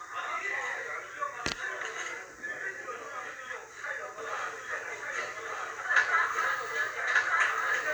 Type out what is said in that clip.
(no speech)